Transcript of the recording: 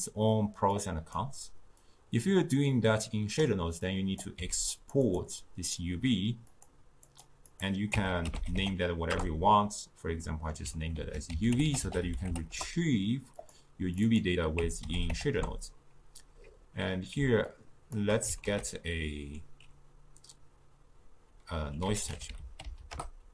own pros and cons. If you're doing that in shader nodes, then you need to export this UV, and you can name that whatever you want. For example, I just named it as UV so that you can retrieve your UV data within shader nodes. And here, let's get a noise texture.